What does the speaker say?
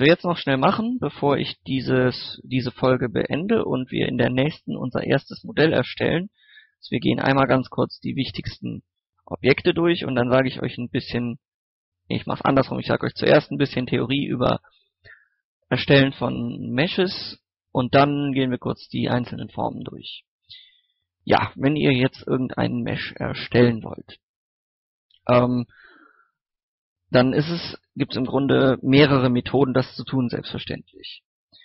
wir jetzt noch schnell machen, bevor ich diese Folge beende und wir in der nächsten unser erstes Modell erstellen. Wir gehen einmal ganz kurz die wichtigsten Objekte durch und dann sage ich euch ein bisschen, ich mache es andersrum, ich sage euch zuerst ein bisschen Theorie über Erstellen von Meshes und dann gehen wir kurz die einzelnen Formen durch. Ja, wenn ihr jetzt irgendeinen Mesh erstellen wollt, dann gibt es im Grunde mehrere Methoden, das zu tun, selbstverständlich.